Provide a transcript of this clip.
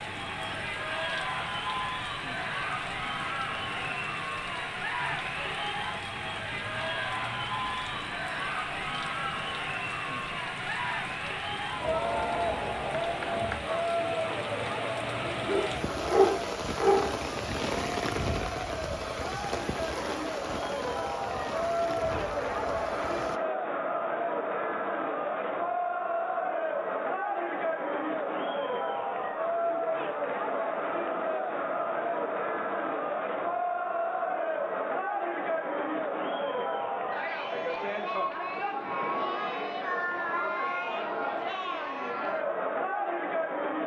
(no speech)